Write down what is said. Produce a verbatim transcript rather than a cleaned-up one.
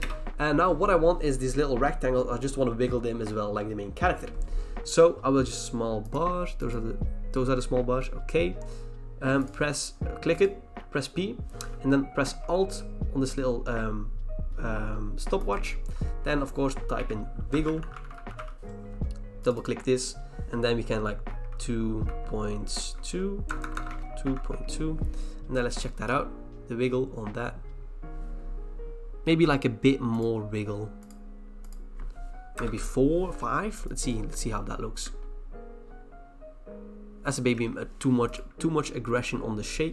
And now what I want is this little rectangle. I just want to wiggle them as well, like the main character. So I will just small bar. Those are the those are the small bars. Okay. Um, press, uh, click it, press P, and then press Alt on this little um, um, stopwatch. Then of course type in wiggle. Double click this, and then we can like two point two, two point two, and then let's check that out. The wiggle on that. Maybe like a bit more wiggle. Maybe four, five. Let's see. Let's see how that looks. That's maybe too much, too much aggression on the shape.